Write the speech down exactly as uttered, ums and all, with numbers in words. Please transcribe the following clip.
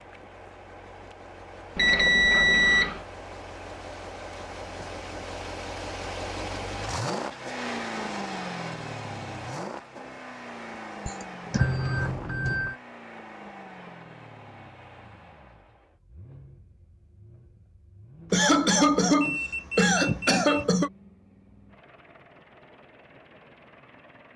(no speech)